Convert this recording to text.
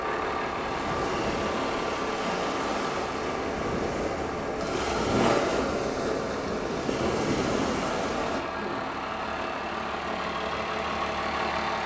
(no speech)